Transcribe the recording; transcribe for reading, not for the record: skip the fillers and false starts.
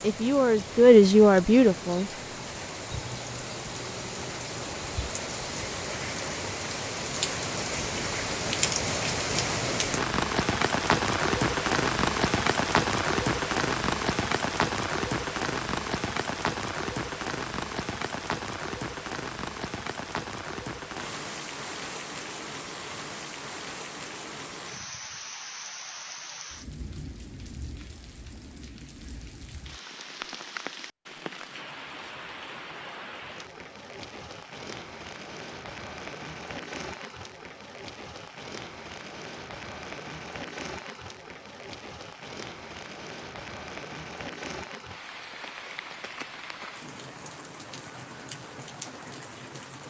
If you are as good as you are beautiful,